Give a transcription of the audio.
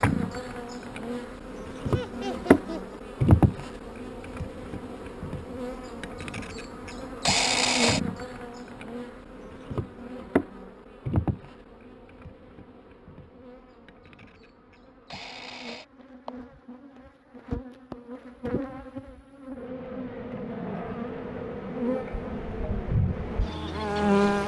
(no speech)